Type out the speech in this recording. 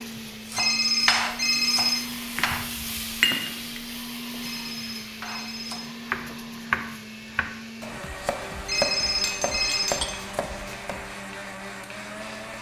(no speech)